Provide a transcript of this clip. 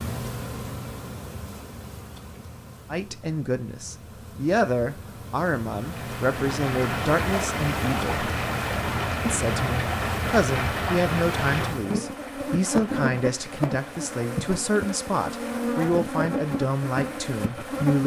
Light and goodness. The other, Ahriman, represented darkness and evil. He said to me, "Cousin, we have no time to lose. Be so kind as to conduct this lady to a certain spot, where you will find a dome-like tomb newly